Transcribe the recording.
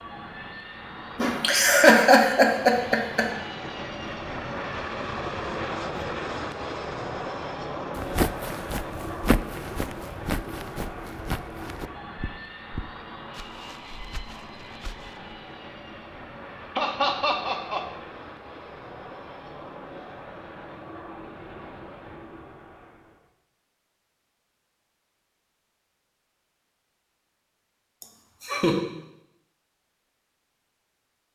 (no speech)